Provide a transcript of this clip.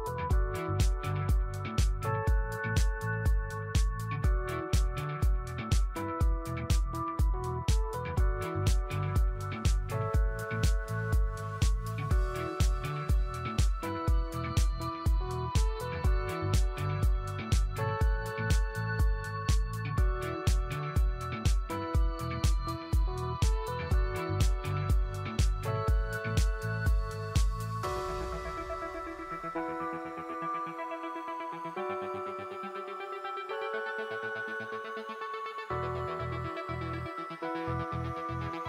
(no speech)